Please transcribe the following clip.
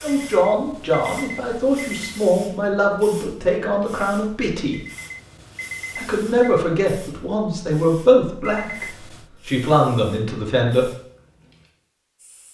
Oh, John, John, if I thought you small, my love would take on the crown of pity. I could never forget that once they were both black. She flung them into the fender.